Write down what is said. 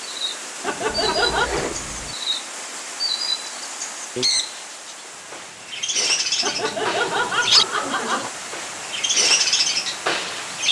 (no speech)